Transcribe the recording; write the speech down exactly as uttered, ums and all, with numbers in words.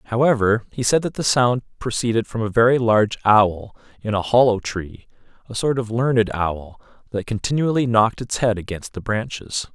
However, he said that the sound proceeded from a very large owl in a hollow tree, a sort of learned owl that continually knocked its head against the branches.